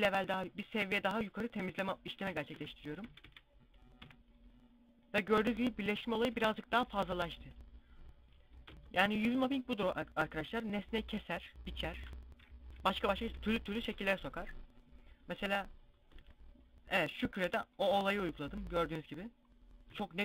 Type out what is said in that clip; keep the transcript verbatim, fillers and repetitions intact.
level daha, bir seviye daha yukarı temizleme işlemi gerçekleştiriyorum. Ve gördüğünüz gibi birleşme olayı birazcık daha fazlalaştı. Yani U V mapping budur arkadaşlar. Nesneyi keser, biçer. Başka başka türlü türlü şekiller sokar. Mesela evet, şu kürede o olayı uyguladım gördüğünüz gibi. Çok net